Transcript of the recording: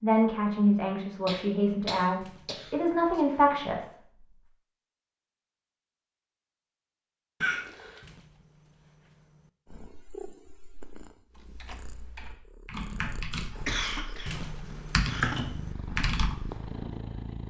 Then catching his anxious look she hastened to add, "It is nothing infectious."